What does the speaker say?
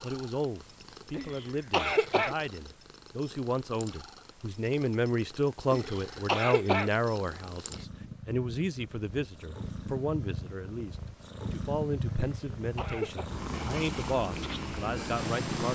But it was old. People had lived in it, died in it. Those who once owned it, whose name and memory still clung to it, were now in narrower houses, and it was easy for the visitor, for one visitor at least, to fall into pensive meditation. I ain't the boss, but I'se got right smart